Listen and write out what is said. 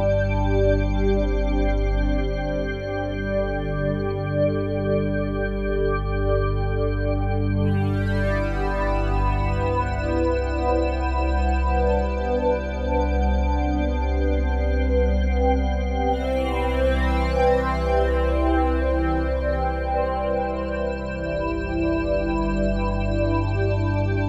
(no speech)